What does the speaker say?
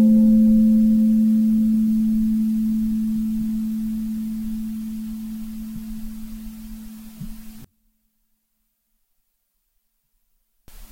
(no speech)